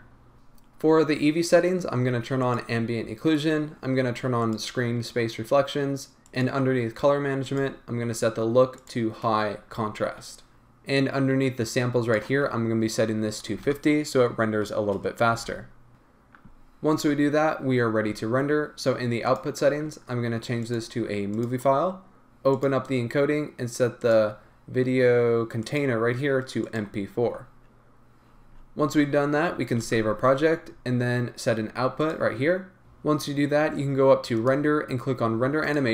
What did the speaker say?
For the Eevee settings, I'm going to turn on ambient occlusion, I'm going to turn on screen space reflections, and underneath color management, I'm going to set the look to high contrast. And underneath the samples right here, I'm going to be setting this to 50 so it renders a little bit faster. Once we do that, we are ready to render. So in the output settings, I'm going to change this to a movie file, open up the encoding, and set the video container right here to MP4. Once we've done that, we can save our project and then set an output right here. Once you do that, you can go up to render and click on render animation.